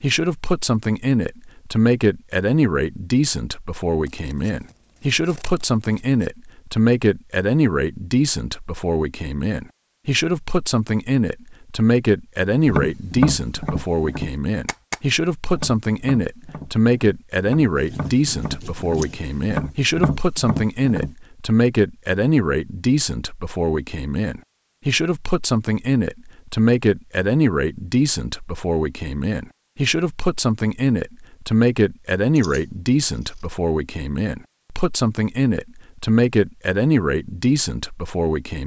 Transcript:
He should have put something in it to make it, at any rate, decent before we came in. He should have put something in it to make it, at any rate, decent before we came in. He should have put something in it to make it, at any rate, decent before we came in. He should have put something in it to make it, at any rate, decent before we came in. He should have put something in it to make it, at any rate, decent before we came in. He should have put something in it to make it, at any rate, decent before we came in. He should have put something in it to make it, at any rate, decent before we came in. Put something in it to make it, at any rate, decent before we came in.